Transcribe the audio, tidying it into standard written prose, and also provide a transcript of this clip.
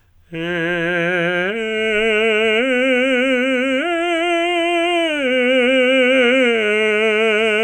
(no speech)